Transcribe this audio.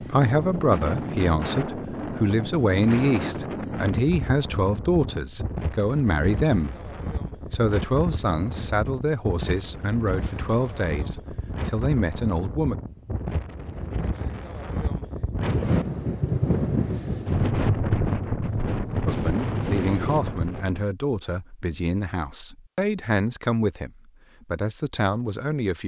"I have a brother," he answered, "who lives away in the east, and he has 12 daughters. Go and marry them." So the 12 sons saddled their horses and rode for 12 days, till they met an old woman. Husband, leaving Halfman and her daughter busy in the house, bade Hans come with him, but as the town was only a few